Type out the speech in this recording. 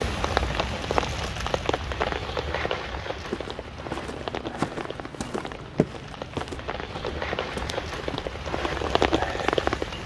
(no speech)